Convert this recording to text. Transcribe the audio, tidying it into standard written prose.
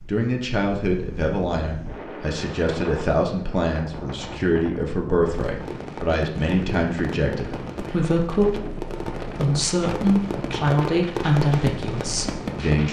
During the childhood of Evelina, I suggested 1,000 plans for the security of her birthright, but I have many times rejected them. Equivocal, uncertain, cloudy, and ambiguous. Dangerous.